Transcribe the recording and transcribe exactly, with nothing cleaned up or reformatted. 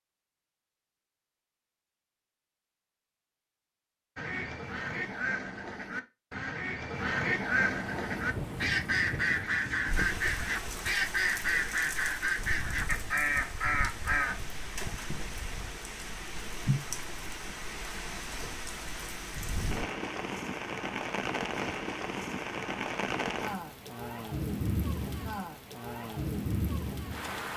(no speech)